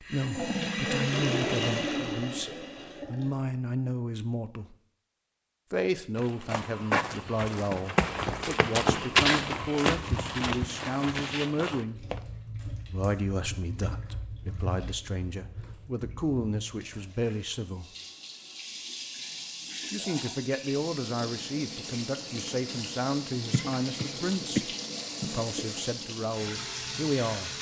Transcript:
No, but I know little about fools, and mine I know is mortal." "Faith, no, thank heaven," replied Raoul. "But what's become of the poor wretches whom these scoundrels were murdering?" "Why do you ask me that?" replied the stranger, with a coolness which was barely civil. "You seem to forget the orders I received to conduct you safe and sound to His Highness the Prince," the Parsif said to Raoul. "Here we are.